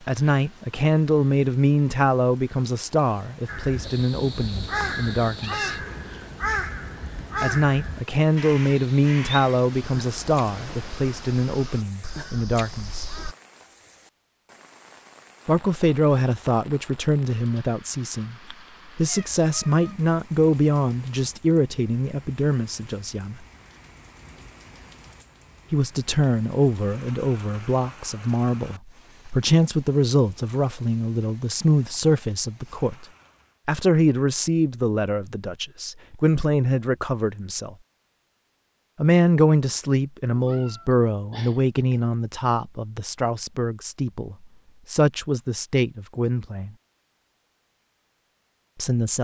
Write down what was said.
At night, a candle made of mean tallow becomes a star if placed in an opening in the darkness. At night, a candle made of mean tallow becomes a star if placed in an opening in the darkness. Barkilphedro had a thought which returned to him without ceasing. His success might not go beyond just irritating the epidermis of Josiana. He was to turn over and over blocks of marble, perchance with the result of ruffling a little the smooth surface of the court. After he had received the letter of the Duchess, Gwynplaine had recovered himself. A man going to sleep in a mole's burrow and awakening on the top of the Strasbourg steeple. Such was the state of Gwynplaine. In the